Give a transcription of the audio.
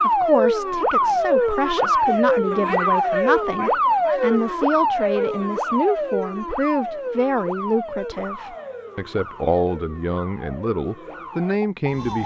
Of course, tickets so precious could not be given away for nothing, and the seal trade in this new form proved very lucrative. Except old and young and little, the name came to be